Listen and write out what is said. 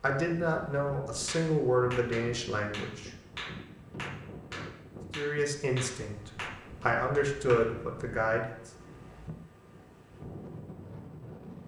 I did not know a single word of the Danish language. Curious instinct, I understood what the guide